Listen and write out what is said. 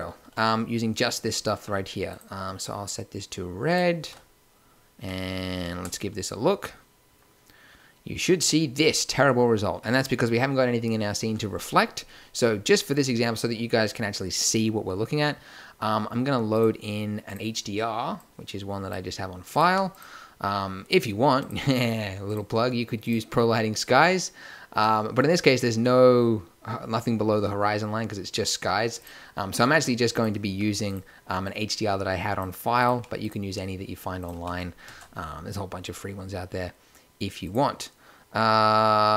using just this stuff right here. So I'll set this to red, and let's give this a look. You should see this terrible result, and that's because we haven't got anything in our scene to reflect. So just for this example, so that you guys can actually see what we're looking at, I'm going to load in an HDR, which is one that I just have on file. If you want, a little plug, you could use Pro Lighting Skies, but in this case, there's nothing below the horizon line because it's just skies. So I'm actually just going to be using an HDR that I had on file, but you can use any that you find online. There's a whole bunch of free ones out there if you want.